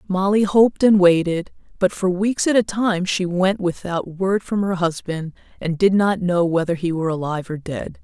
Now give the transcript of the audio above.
Molly hoped and waited, but for weeks at a time she went without word from her husband and did not know whether he were alive or dead.